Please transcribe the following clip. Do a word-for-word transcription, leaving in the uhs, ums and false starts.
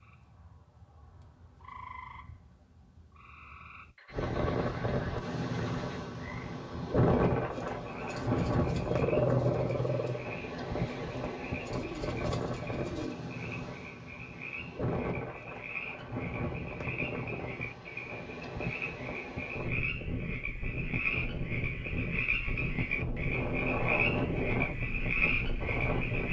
(no speech)